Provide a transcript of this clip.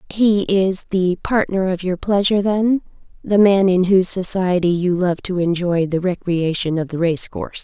He is the partner of your pleasure, then? The man in whose society you love to enjoy the recreation of the racecourse?